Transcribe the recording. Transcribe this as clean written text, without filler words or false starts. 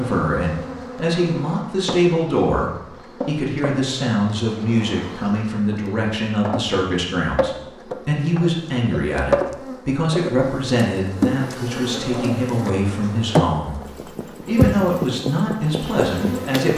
and as he locked the stable door, he could hear the sounds of music coming from the direction of the circus grounds, and he was angry at it because it represented that which was taking him away from his home, even though it was not as pleasant as it